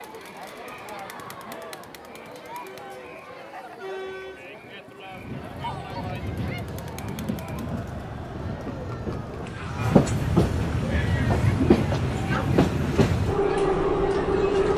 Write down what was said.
(no speech)